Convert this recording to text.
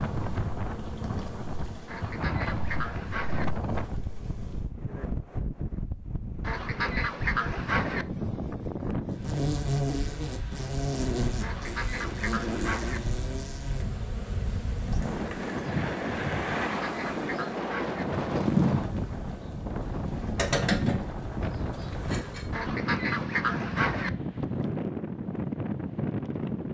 (no speech)